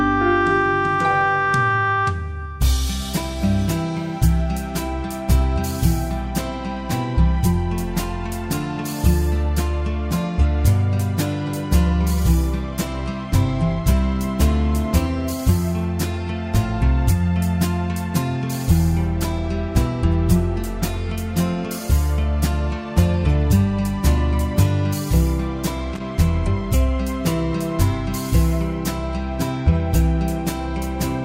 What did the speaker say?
(no speech)